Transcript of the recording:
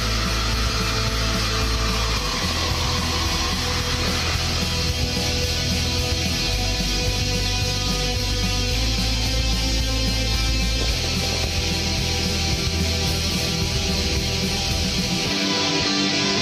(no speech)